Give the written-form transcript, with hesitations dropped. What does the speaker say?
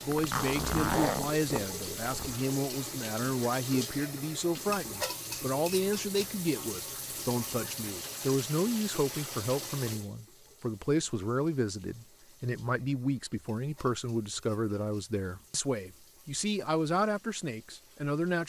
Boys begged him to apply his antidote, asking him what was the matter and why he appeared to be so frightened. But all the answer they could get was, "Don't touch me." There was no use hoping for help from anyone, for the place was rarely visited, and it might be weeks before any person would discover that I was there. This way. You see, I was out after snakes and other natural